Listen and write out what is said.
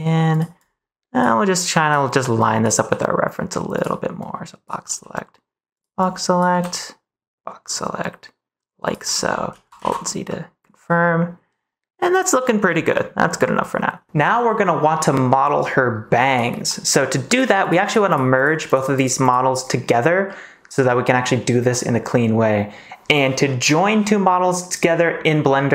in. And we'll just try to just line this up with our reference a little bit more. So box select, box select, box select, like so. Alt-Z to confirm. And that's looking pretty good. That's good enough for now. Now we're gonna want to model her bangs. So to do that, we actually wanna merge both of these models together so that we can actually do this in a clean way. And to join two models together in Blender,